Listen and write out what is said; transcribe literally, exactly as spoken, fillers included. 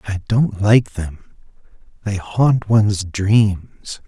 I don't like them. They haunt one's dreams.